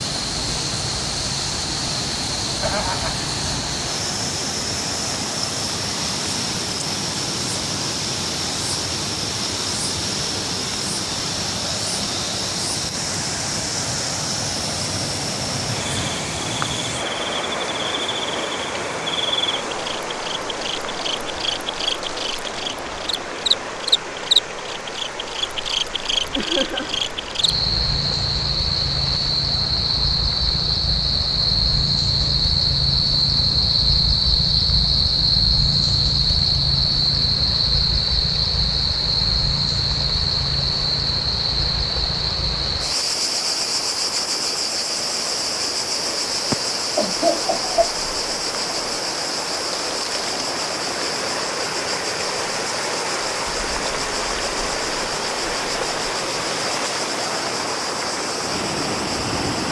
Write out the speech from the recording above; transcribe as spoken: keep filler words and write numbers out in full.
(no speech)